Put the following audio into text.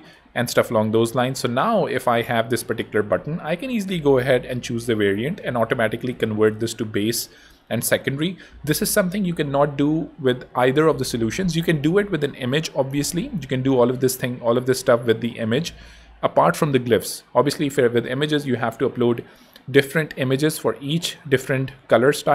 and stuff along those lines. So now if I have this particular button, I can easily go ahead and choose the variant and automatically convert this to base and secondary. This is something you cannot do with either of the solutions. You can do it with an image, obviously. You can do all of this stuff with the image, apart from the glyphs. Obviously, with images, you have to upload different images for each different color style.